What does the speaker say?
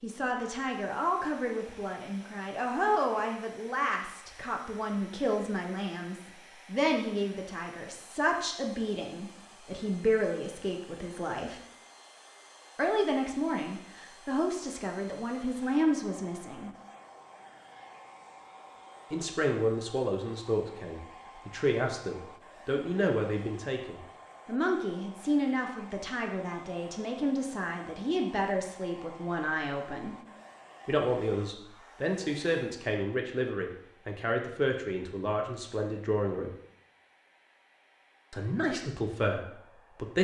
He saw the tiger all covered with blood and cried, "Oh-ho, I have at last caught the one who kills my lambs." Then he gave the tiger such a beating that he barely escaped with his life. Early the next morning, the host discovered that one of his lambs was missing. In spring, when the swallows and the storks came, the tree asked them, "Don't you know where they've been taken?" The monkey had seen enough of the tiger that day to make him decide that he had better sleep with one eye open. "We don't want the others." Then 2 servants came in rich livery and carried the fir tree into a large and splendid drawing room. "A nice little fir, but this